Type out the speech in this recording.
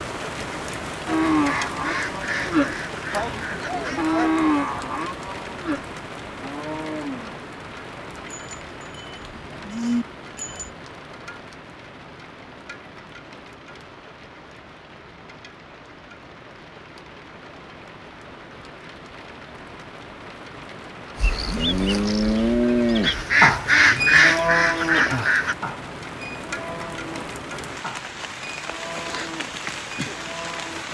(no speech)